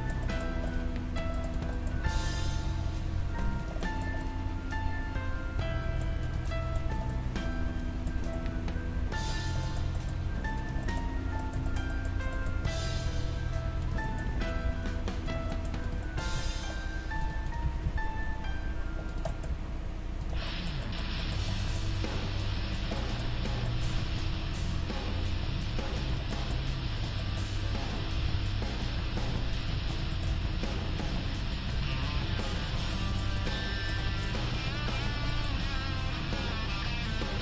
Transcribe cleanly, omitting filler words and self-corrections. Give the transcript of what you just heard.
(no speech)